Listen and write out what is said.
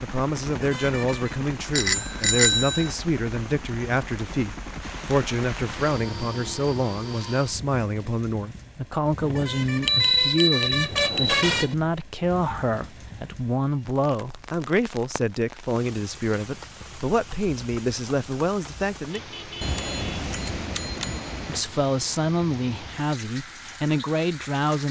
The promises of their generals were coming true, and there is nothing sweeter than victory after defeat. Fortune, after frowning upon her so long, was now smiling upon the north. The conqueror was in a fury that he could not kill her at one blow. "I'm grateful," said Dick, falling into the spirit of it. "But what pains me, Mrs. Leffenwell, is the fact that Nick..." Fell silently heavy, and a great drowsiness